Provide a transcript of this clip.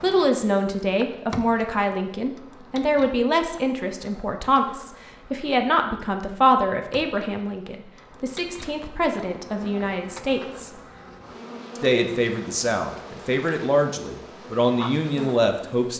Little is known today of Mordecai Lincoln, and there would be less interest in poor Thomas if he had not become the father of Abraham Lincoln, the 16th President of the United States. This day had favored the South. It favored it largely, but on the Union left, hopes